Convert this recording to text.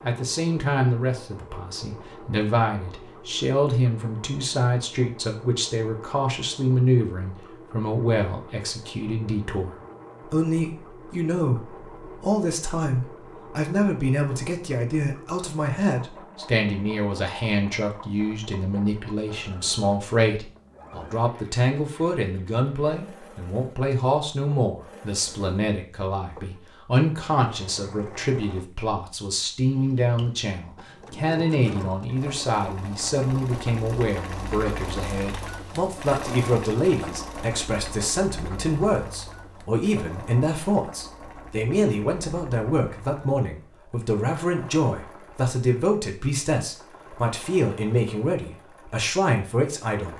At the same time, the rest of the posse, divided, shelled him from 2 side streets up which they were cautiously maneuvering from a well-executed detour. Only, you know, all this time, I've never been able to get the idea out of my head. Standing near was a hand truck used in the manipulation of small freight. I'll drop the tanglefoot and the gunplay and won't play hoss no more. The splenetic Calliope, unconscious of retributive plots, was steaming down the channel, cannonading on either side when he suddenly became aware of breakers ahead. Not that either of the ladies expressed this sentiment in words, or even in their thoughts. They merely went about their work that morning with the reverent joy that a devoted priestess might feel in making ready a shrine for its idol.